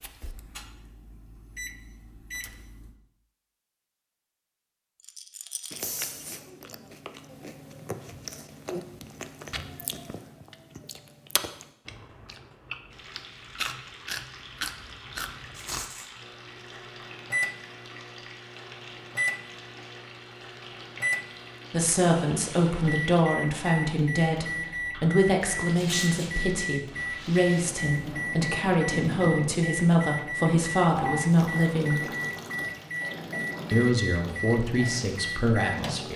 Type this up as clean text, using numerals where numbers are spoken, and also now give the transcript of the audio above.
The servants opened the door and found him dead, and with exclamations of pity raised him and carried him home to his mother, for his father was not living. 00436 per atmosphere.